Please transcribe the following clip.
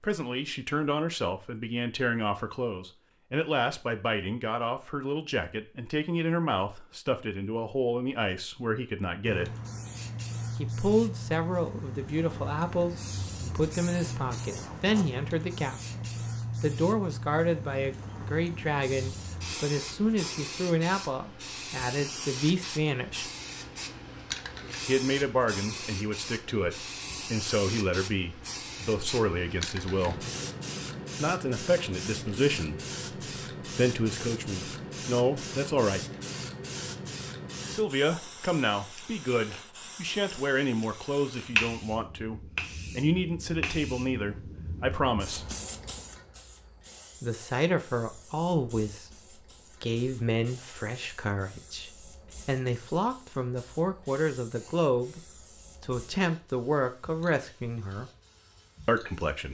Presently she turned on herself and began tearing off her clothes, and at last by biting got off her little jacket, and taking it in her mouth stuffed it into a hole in the ice where he could not get it. He pulled several of the beautiful apples and put them in his pocket. Then he entered the castle. The door was guarded by a great dragon, but as soon as he threw an apple at it, the beast vanished. He had made a bargain, and he would stick to it, and so he let her be, though sorely against his will. Not an affectionate disposition. Then to his coachman, "No, that's all right. Sylvia, come now, be good. You shan't wear any more clothes if you don't want to, and you needn't sit at table neither. I promise." The sight of her always gave men fresh courage, and they flocked from the 4 quarters of the globe to attempt the work of rescuing her. Dark complexion.